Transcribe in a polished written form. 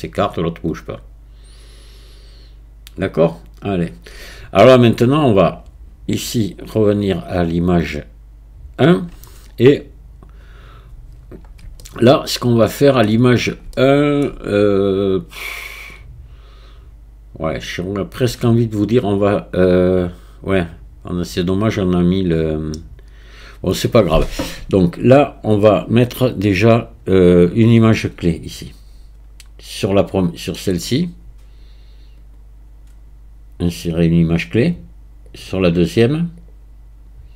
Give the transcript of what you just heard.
Ces cartes, l'autre bouge pas. D'accord? Allez. Alors maintenant, on va ici revenir à l'image 1. Et là, ce qu'on va faire à l'image 1, ouais, j'aurais presque envie de vous dire, on va... ouais, c'est dommage, on a mis le... Bon, c'est pas grave. Donc là, on va mettre déjà une image clé ici. Sur celle-ci. Insérer une image clé. Sur la deuxième.